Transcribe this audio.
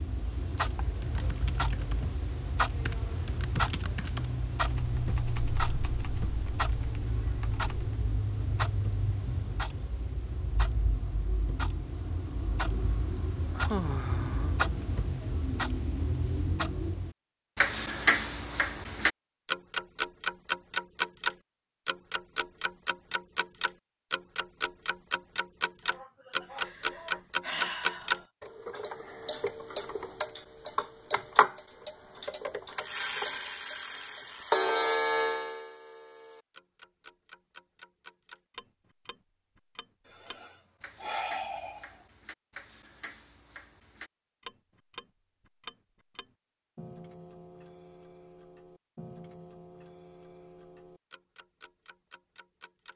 (no speech)